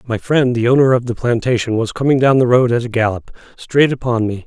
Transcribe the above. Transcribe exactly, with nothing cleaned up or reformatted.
My friend, the owner of the plantation, was coming down the road at a gallop, straight upon me.